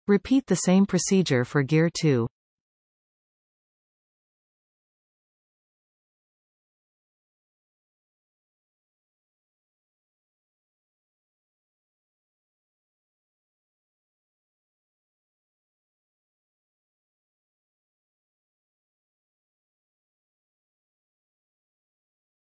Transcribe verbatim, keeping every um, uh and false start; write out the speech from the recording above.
Repeat the same procedure for gear two.